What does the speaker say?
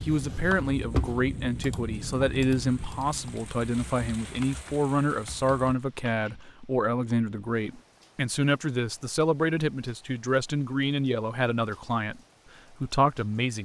He was apparently of great antiquity, so that it is impossible to identify him with any forerunner of Sargon of Akkad or Alexander the Great. And soon after this, the celebrated hypnotist who dressed in green and yellow had another client, who talked amazing